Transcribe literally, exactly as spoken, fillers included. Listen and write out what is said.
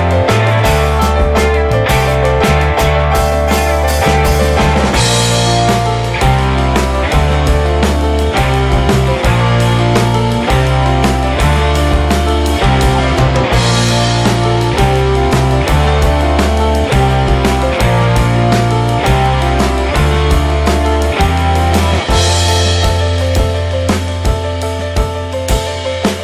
(no speech)